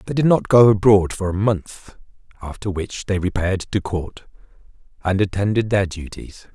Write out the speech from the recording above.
They did not go abroad for a month, after which they repaired to court, and attended their duties.